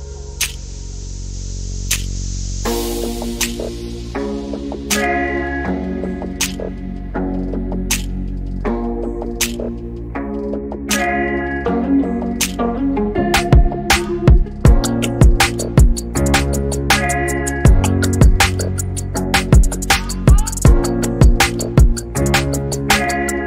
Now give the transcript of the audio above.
(no speech)